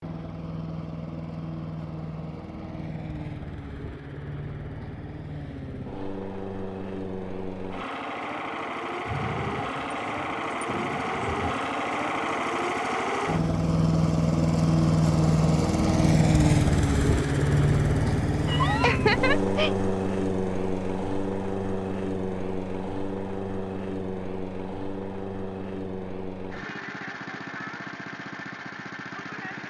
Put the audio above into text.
(no speech)